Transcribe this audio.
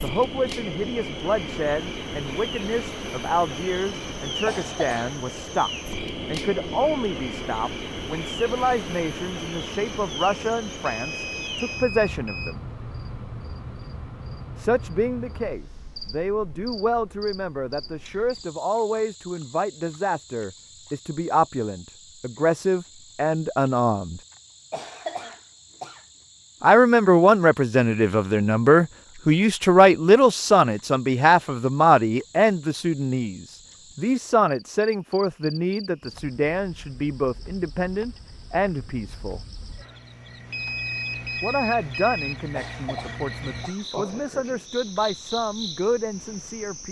The hopeless and hideous bloodshed and wickedness of Algiers and Turkestan was stopped, and could only be stopped when civilized nations in the shape of Russia and France took possession of them. Such being the case, they will do well to remember that the surest of all ways to invite disaster is to be opulent, aggressive, and unarmed. I remember one representative of their number who used to write little sonnets on behalf of the Mahdi and the Sudanese. These sonnets setting forth the need that the Sudan should be both independent and peaceful. What I had done in connection with the Portsmouth Peace was misunderstood by some good and sincere people.